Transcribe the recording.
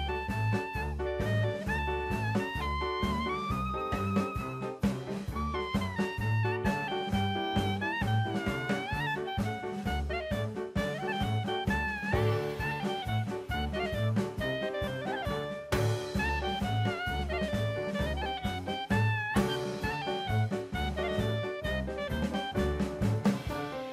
(no speech)